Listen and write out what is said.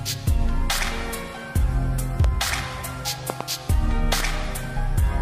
(no speech)